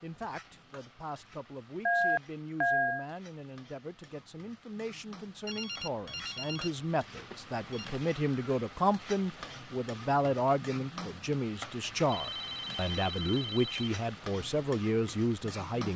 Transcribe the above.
In fact, for the past couple of weeks he had been using the man in an endeavor to get some information concerning Torrance and his methods that would permit him to go to Compton with a valid argument for Jimmy's discharge. And Avenue, which he had for several years used as a hiding